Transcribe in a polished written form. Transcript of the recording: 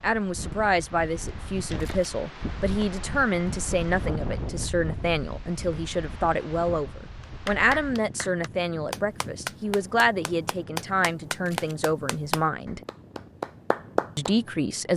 Adam was surprised by this effusive epistle, but he determined to say nothing of it to Sir Nathaniel until he should have thought it well over. When Adam met Sir Nathaniel at breakfast, he was glad that he had taken time to turn things over in his mind. Decrease as